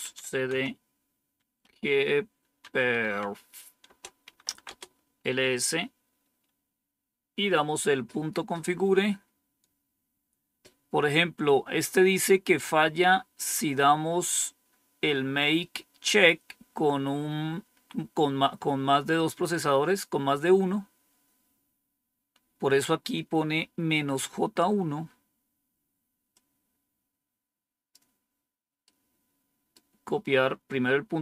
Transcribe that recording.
cd gperf ls y damos el punto configure. Por ejemplo, este dice que falla si damos el make check con más de 2 procesadores, con más de 1. Por eso aquí pone -J1. Copiar primero el punto